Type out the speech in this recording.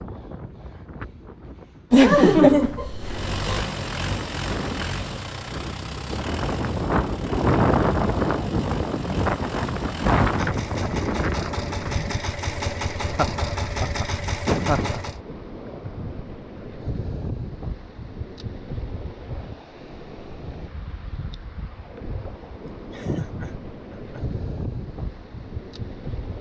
(no speech)